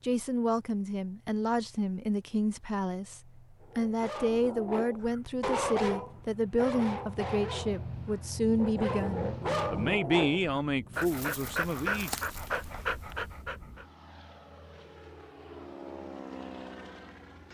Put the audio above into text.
Jason welcomed him and lodged him in the king's palace. And that day the word went through the city that the building of the great ship would soon be begun. But maybe I'll make fools of some of these.